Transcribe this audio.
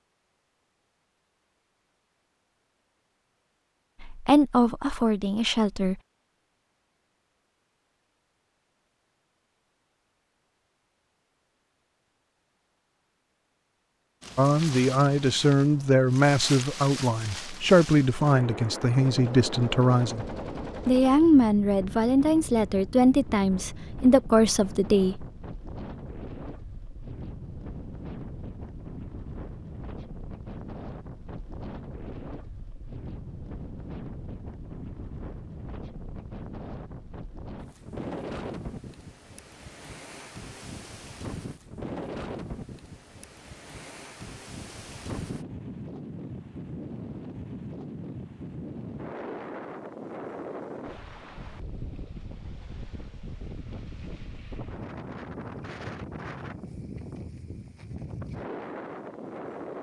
and of affording a shelter the eye discerned their massive outline, sharply defined against the hazy, distant horizon. The young man read Valentine's letter 20 times in the course of the day.